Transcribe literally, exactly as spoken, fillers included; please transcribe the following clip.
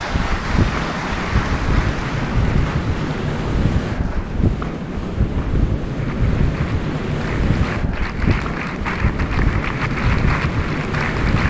(no speech)